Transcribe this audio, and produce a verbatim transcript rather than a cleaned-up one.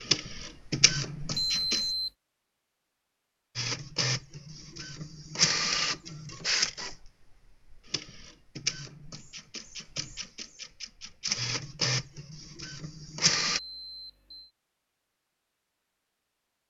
(no speech)